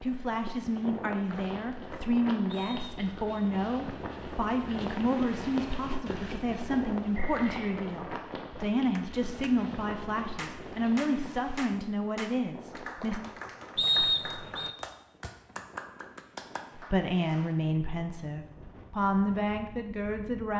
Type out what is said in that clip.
2 flashes mean, are you there? 3 mean yes, and 4 no. 5 mean, come over as soon as possible because they have something important to reveal. Diana has just signaled 5 flashes, and I'm really suffering to know what it is. But Anne remained pensive. Upon the bank that girds it round